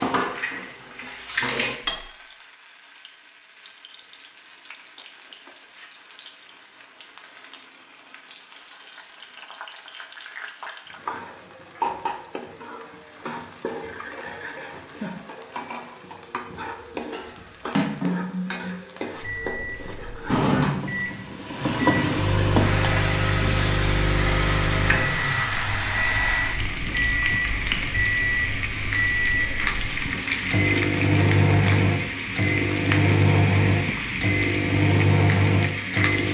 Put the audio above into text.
(no speech)